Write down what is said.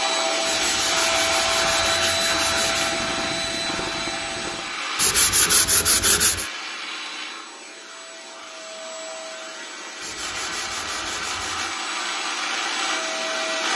(no speech)